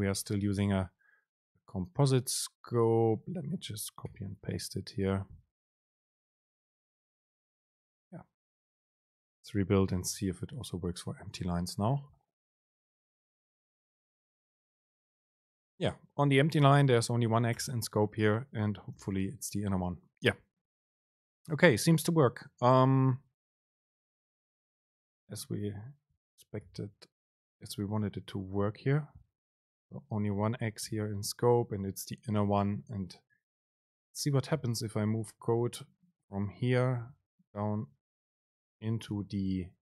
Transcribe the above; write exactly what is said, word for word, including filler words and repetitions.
We are still using a composite scope. Let me just copy and paste it here. Yeah. Let's rebuild and see if it also works for empty lines now. Yeah, on the empty line, there's only one X in scope here, and hopefully it's the inner one. Yeah. Okay, seems to work. Um, as we expected, as we wanted it to work here. So only one X here in scope, and it's the inner one. And see what happens if I move code from here down into the